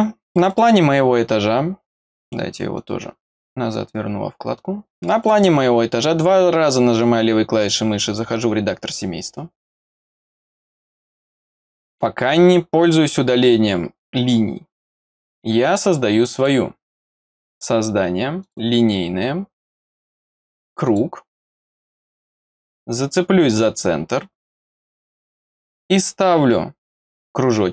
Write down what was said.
на плане моего этажа, дайте его тоже назад верну во вкладку. На плане моего этажа 2 раза нажимаю левой клавишей мыши, захожу в редактор семейства. Пока не пользуюсь удалением линий, я создаю свою. Создание, линейное, круг. Зацеплюсь за центр и ставлю кружочек